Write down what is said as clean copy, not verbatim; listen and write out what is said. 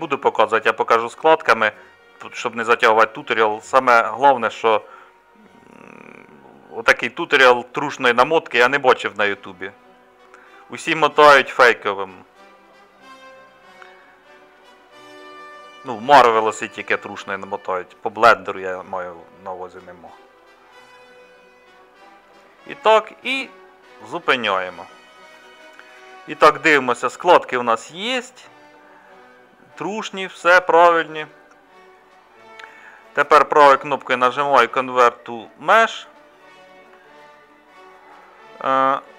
буду показувати, я покажу складками, щоб не затягувати туторіал. Саме головне, що отакий туторіал трушної намотки я не бачив на ютубі. Усі мотають фейковим. Ну, в Marvelous тільки трушної намотають. По блендеру я маю на увазі нема. І так, і зупиняємо. І так, дивимося, складки у нас є. Трушні, все правильні. Тепер правою кнопкою нажимаю Convert to Mesh.